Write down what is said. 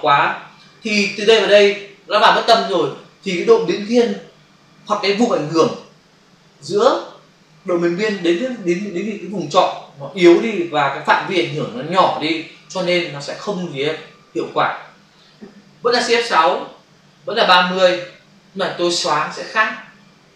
quá thì từ đây vào đây nó vào bất tâm rồi, thì cái độ biến thiên hoặc cái vùng ảnh hưởng giữa độ biến thiên đến cái vùng trọ nó yếu đi và cái phạm vi ảnh hưởng nó nhỏ đi, cho nên nó sẽ không gì hiệu quả. Vẫn là CF6, vẫn là 30, nhưng mà tôi xóa sẽ khác.